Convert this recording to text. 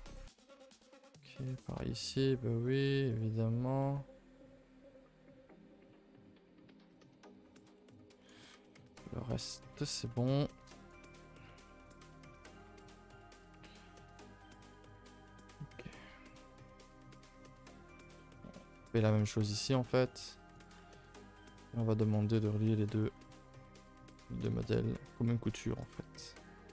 Ok, par ici, bah oui, évidemment. Le reste, c'est bon. Ok. On fait la même chose ici en fait. Et on va demander de relier les deux modèles comme une couture en fait.